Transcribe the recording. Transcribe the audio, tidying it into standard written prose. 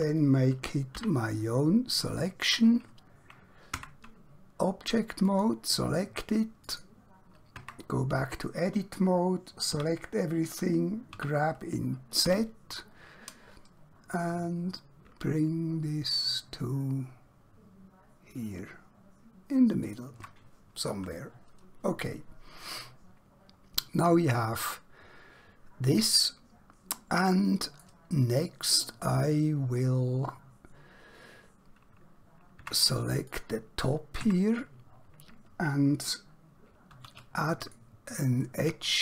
then make it my own selection. Object mode, select it, go back to edit mode, select everything, grab in Z and bring this to here in the middle somewhere. Okay, now we have this, and next I will select the top here and add an edge